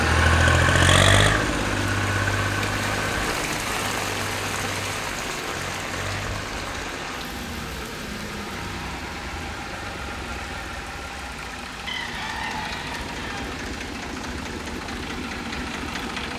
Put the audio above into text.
(no speech)